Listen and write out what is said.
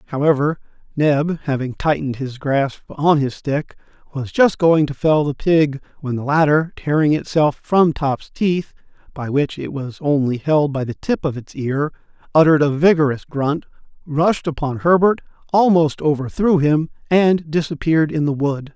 However, Neb, having tightened his grasp on his stick, was just going to fell the pig when the latter, tearing itself from Top's teeth, by which it was only held by the tip of its ear, uttered a vigorous grunt, rushed upon Herbert, almost overthrew him, and disappeared in the wood.